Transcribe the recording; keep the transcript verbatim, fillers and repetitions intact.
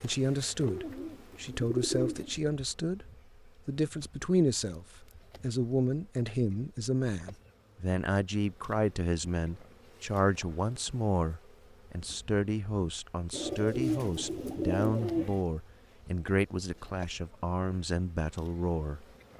And she understood. She told herself that she understood the difference between herself as a woman and him as a man. Then Ajib cried to his men, "Charge once more." And sturdy host on sturdy host down bore, and great was the clash of arms and battle roar.